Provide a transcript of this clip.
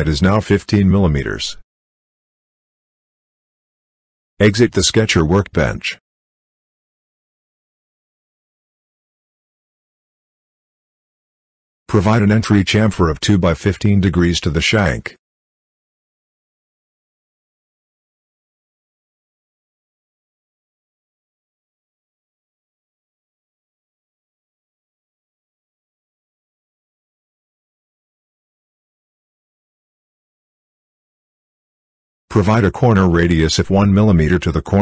It is now 15 mm. Exit the Sketcher workbench. Provide an entry chamfer of 2 by 15 degrees to the shank. Provide a corner radius of 1 mm to the corner.